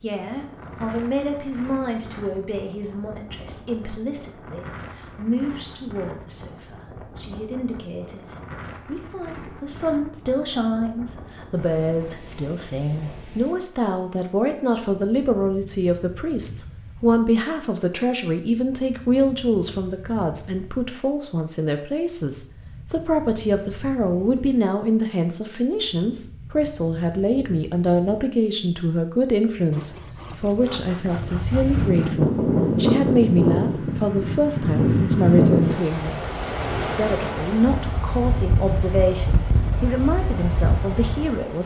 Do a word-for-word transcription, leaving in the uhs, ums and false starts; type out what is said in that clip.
Pierre, having made up his mind to obey his monitress implicitly, moved toward the sofa she had indicated. "We find that the sun still shines, the birds still sing." "Knowest thou that were it not for the liberality of the priests, who on behalf of the treasury even take real jewels from the gods and put false ones in their places, the property of the pharaoh would be now in the hands of Phœnicians?" Crystal had laid me under an obligation to her good influence, for which I felt sincerely grateful. She had made me laugh for the first time since my return to England. It was delicately not courting observation. He reminded himself of the hero of